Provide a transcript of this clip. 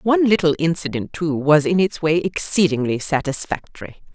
One little incident, too, was in its way exceedingly satisfactory.